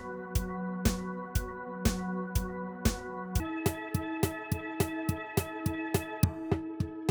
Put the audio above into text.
(no speech)